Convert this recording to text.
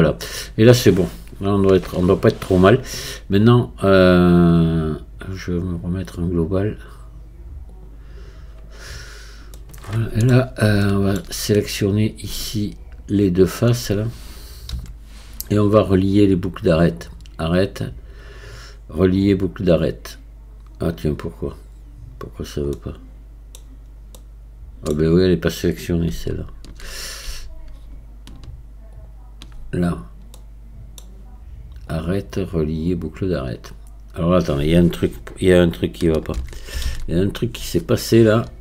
Voilà. Et là c'est bon. Là on doit pas être trop mal. Maintenant, je vais me remettre un global. Voilà. Et là, on va sélectionner ici les deux faces là. Et on va relier les boucles d'arête. Arrête. Relier boucle d'arête. Ah tiens, pourquoi ça veut pas? Ah ben oui, elle n'est pas sélectionnée celle-là. Là. Arrête, relier boucle d'arête. Alors là, attendez, il y a un truc qui va pas. Il y a un truc qui s'est passé là.